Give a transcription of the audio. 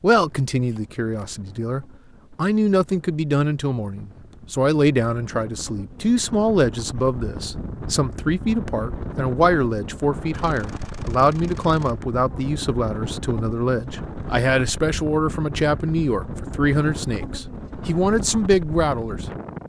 "Well," continued the curiosity dealer, "I knew nothing could be done until morning, so I lay down and tried to sleep. 2 small ledges above this, some 3 feet apart, and a wire ledge 4 feet higher, allowed me to climb up without the use of ladders to another ledge. I had a special order from a chap in New York for 300 snakes. He wanted some big rattlers.